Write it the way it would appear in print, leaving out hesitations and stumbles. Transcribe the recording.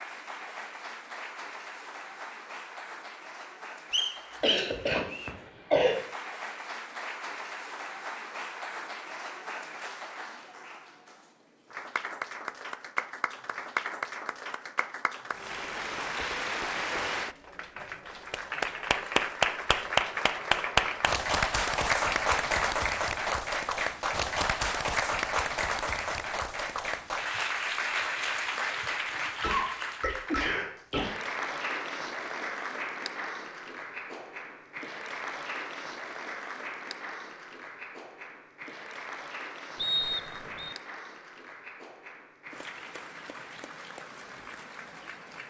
(no speech)